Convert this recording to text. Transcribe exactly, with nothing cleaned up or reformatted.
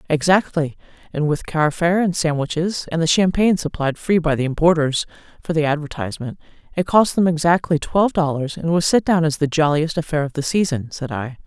Exactly, and with car fare and sandwiches and the champagne supplied free by the importers for the advertisement, it cost them exactly twelve dollars and was set down as the jolliest affair of the season, said I.